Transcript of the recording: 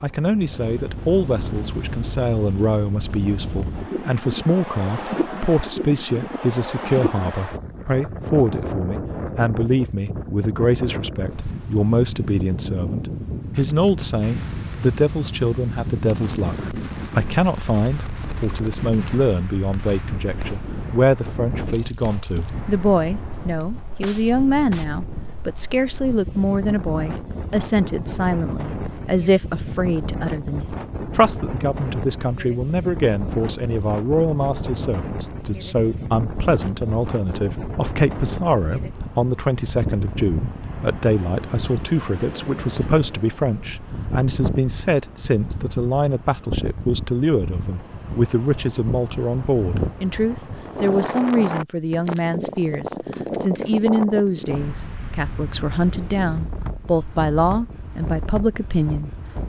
I can only say that all vessels which can sail and row must be useful, and for small craft, Port Hospitier is a secure harbour. Pray forward it for me, and believe me, with the greatest respect, your most obedient servant. 'Tis an old saying, the devil's children have the devil's luck. I cannot find, or to this moment learn beyond vague conjecture, where the French fleet had gone to. The boy, no, he was a young man now, but scarcely looked more than a boy, assented silently, as if afraid to utter the name. Trust that the government of this country will never again force any of our royal master's servants to so unpleasant an alternative. Off Cape Passaro, on the 22nd of June, at daylight I saw 2 frigates which were supposed to be French, and it has been said since that a line of battleship was to leeward of them, with the riches of Malta on board. In truth, there was some reason for the young man's fears, since even in those days, Catholics were hunted down, both by law and by public opinion,